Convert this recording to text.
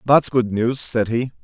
"That's good news," said he.